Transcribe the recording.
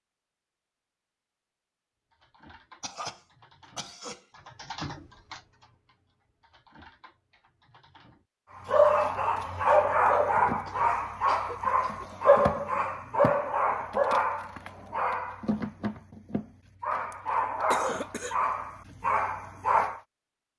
(no speech)